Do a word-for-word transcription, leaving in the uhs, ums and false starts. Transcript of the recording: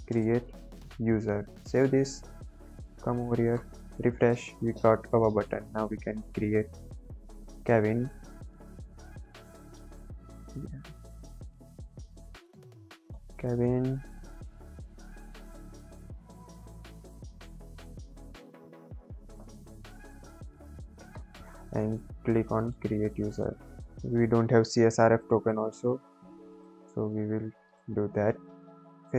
create user. Save this, come over here, refresh, we got our button. Now we can create Kevin. Yeah. Kevin and click on create user. We don't have C S R F token also, so we will do that.